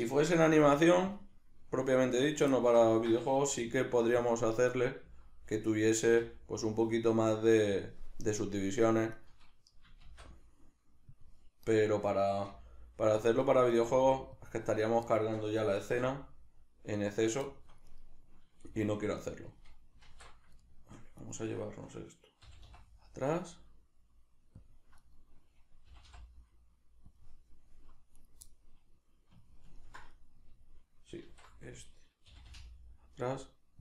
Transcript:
Si fuese en animación, propiamente dicho, no para videojuegos, sí que podríamos hacerle que tuviese pues un poquito más de subdivisiones. Pero para hacerlo para videojuegos es que estaríamos cargando ya la escena en exceso y no quiero hacerlo. Vale, vamos a llevarnos esto atrás. Sí, este atrás.